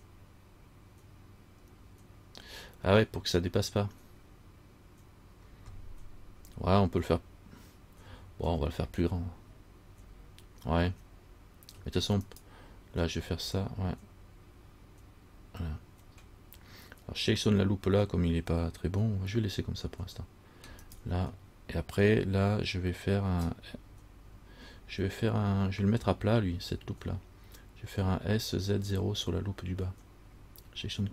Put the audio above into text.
Ah ouais, pour que ça dépasse pas. Ouais, on peut le faire. Bon, on va le faire plus grand. Ouais. Mais de toute façon, là, je vais faire ça. Ouais. Voilà. Alors, je sélectionne la loupe là, comme il n'est pas très bon. Je vais laisser comme ça pour l'instant. Là. Et après, là, je vais faire un. Je vais le mettre à plat, lui, cette loupe là. Je vais faire un SZ0 sur la loupe du bas. Je sélectionne